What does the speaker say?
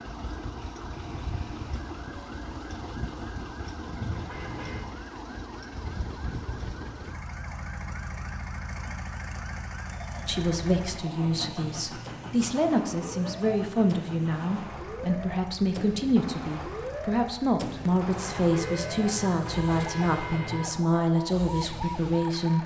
She was vexed to use this. This Lennoxes seems very fond of you now, and perhaps may continue to be. Perhaps not. Margaret's face was too sad to lighten up into a smile at all this preparation,